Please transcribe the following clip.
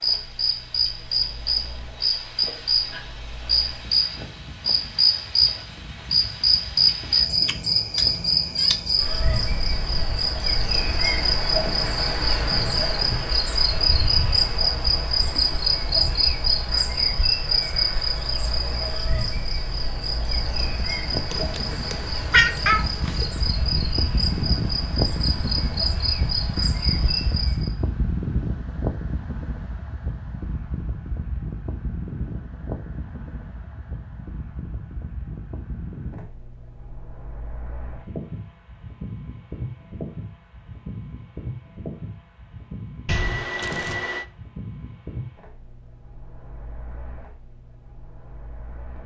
(no speech)